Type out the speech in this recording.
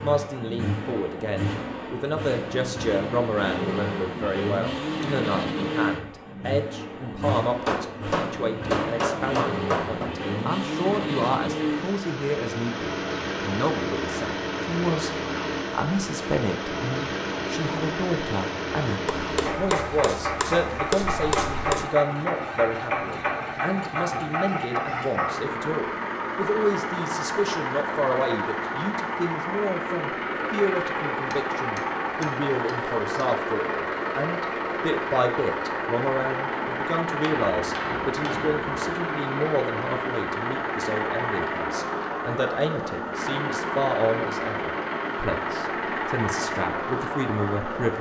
Marston leaned forward again. With another gesture Romoran remembered very well, dinner knife in hand, edge and palm upwards, punctuating and expounding the point. I'm sure you are as cozy here as need be. Nobody would have said. She was a Mrs. Bennet, and she had a daughter, Anna. The point was that the conversation had begun not very happily, and must be mended at once, if at all. With always the suspicion not far away that you took things more from theoretical conviction than real impulse after all, and bit by bit, Romoran had begun to realise that he was going considerably more than halfway to meet this old enemy of his, and that amity seemed as far on as ever. Please, said Mrs. Strap, with the freedom of a privileged